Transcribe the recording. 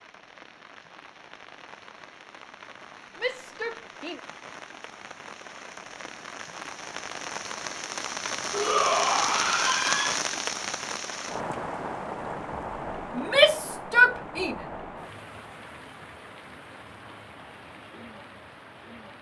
Mr. Pink. Mr. Peanut.